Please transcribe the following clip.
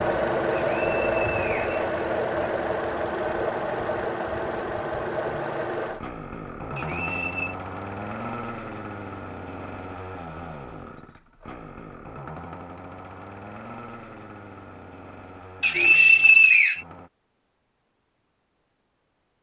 (no speech)